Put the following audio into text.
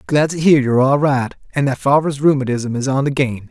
Glad to hear you're alright, and that father's rheumatism is on the gain.